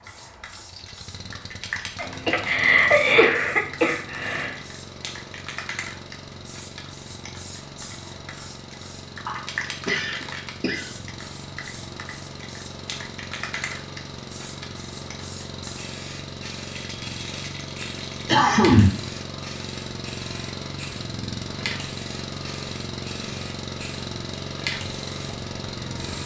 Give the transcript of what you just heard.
(no speech)